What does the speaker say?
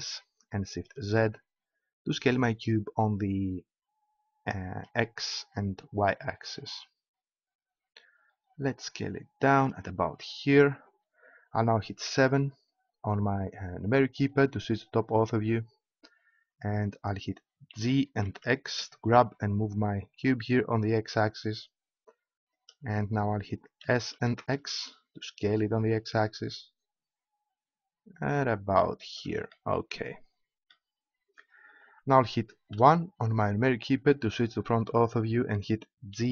and Shift Z to scale my cube on the X and Y axis. Let's scale it down at about here. I'll now hit 7 on my numeric keypad to switch to top ortho view, and I'll hit Z and X to grab and move my cube here on the X axis, and now I'll hit S and X to scale it on the X axis at about here. Okay. Now I'll hit 1 on my numeric keypad to switch to front ortho view and hit Z